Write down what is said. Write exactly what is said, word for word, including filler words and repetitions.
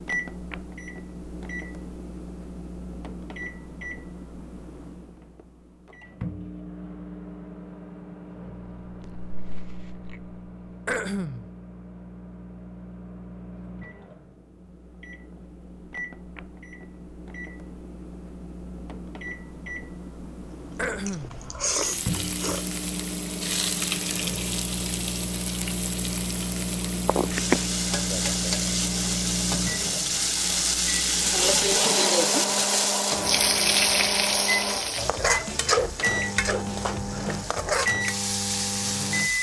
(no speech)